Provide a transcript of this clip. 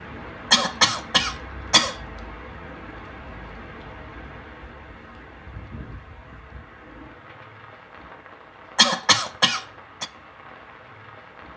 (no speech)